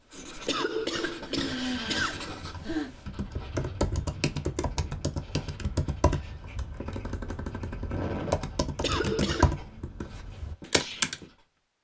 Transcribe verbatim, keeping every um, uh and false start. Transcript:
(no speech)